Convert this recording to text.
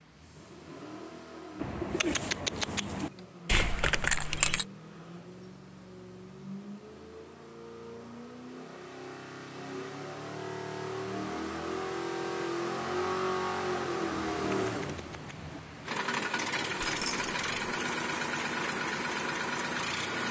(no speech)